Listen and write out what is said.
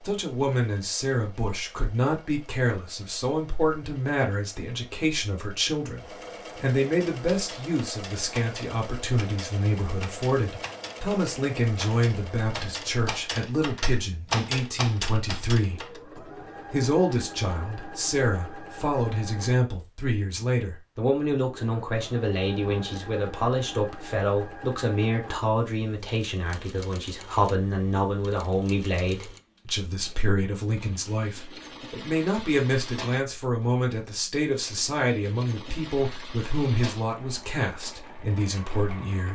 Such a woman as Sarah Bush could not be careless of so important a matter as the education of her children, and they made the best use of the scanty opportunities the neighborhood afforded. Thomas Lincoln joined the Baptist Church at Little Pigeon in 1823. His oldest child, Sarah, followed his example 3 years later. The woman who looks an unquestionable lady when she's with a polished up fellow looks a mere tawdry imitation article when she's hobbing and nobbing with a homely blade. Of this period of Lincoln's life, it may not be amiss to glance for a moment at the state of society among the people with whom his lot was cast in these important years.